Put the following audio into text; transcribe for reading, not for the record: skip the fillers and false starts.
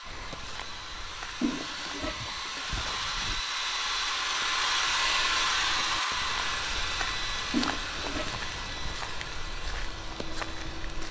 (no speech)